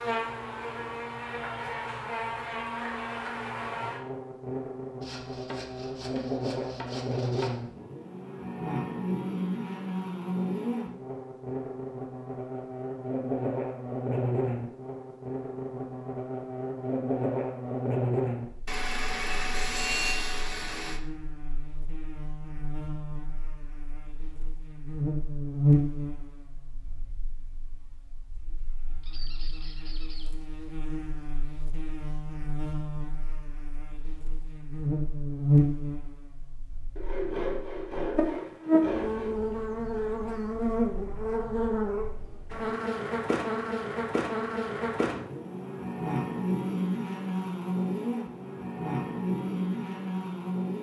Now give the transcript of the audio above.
(no speech)